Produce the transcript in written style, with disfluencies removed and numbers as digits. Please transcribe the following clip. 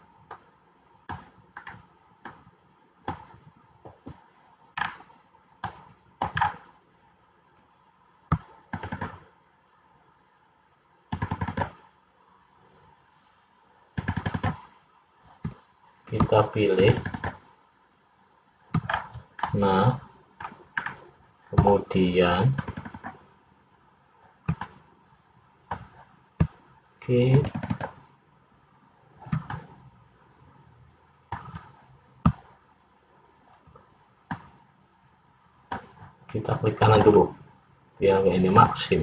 Kita pilih, nah kemudian kita klik kanan dulu biar ini maksim.